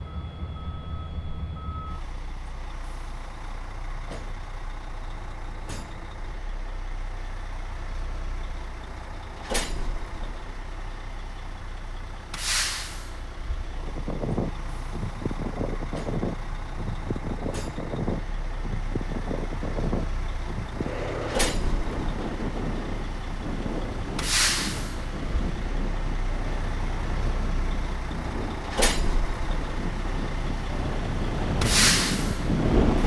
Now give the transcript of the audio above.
(no speech)